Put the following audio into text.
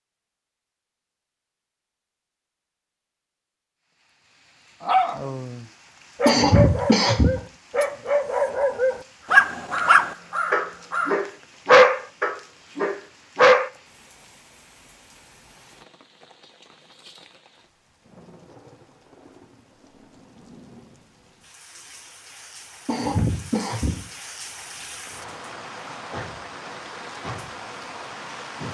(no speech)